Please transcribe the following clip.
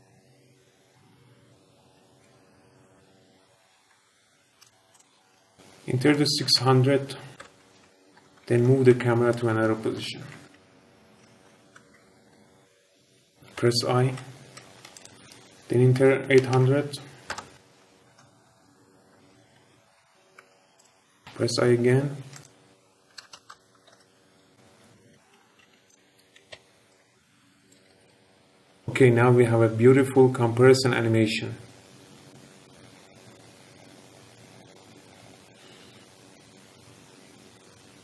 Enter the 600, then move the camera to another position. Press I, then enter 800, press I again, okay, now we have a beautiful comparison animation.